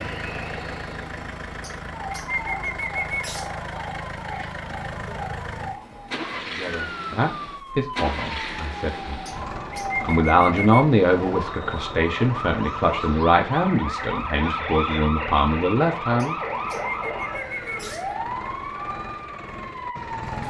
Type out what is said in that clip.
Is Bob, I said. And with Algernon, the over-whisker crustacean, firmly clutched in the right hand, and Stonehenge supported in the palm of the left hand.